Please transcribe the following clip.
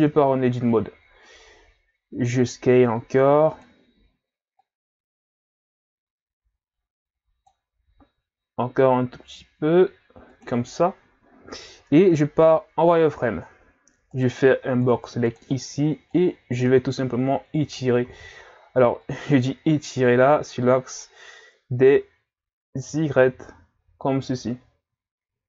Je peux run Edit Mode. Je scale encore. Encore un tout petit peu, comme ça. Et je pars en wireframe. Je fais un box select ici et je vais tout simplement étirer. Alors, je dis étirer là sur l'axe des Y comme ceci.